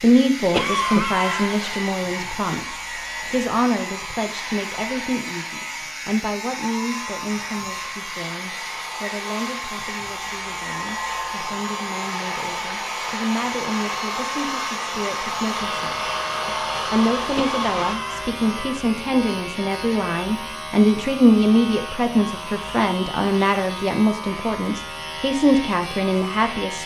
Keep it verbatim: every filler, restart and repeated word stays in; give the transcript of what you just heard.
The Needful is comprised in Mister Moreland's promise. His honor was pledged to make everything easy, and by what means their income was to be formed, whether landed property was to be regained, the funded man made over, was a matter in which her disinterested spirit took no consent. A note from Isabella, speaking peace and tenderness in every line, and entreating the immediate presence of her friend on a matter of the utmost importance, hastened Catherine in the happiest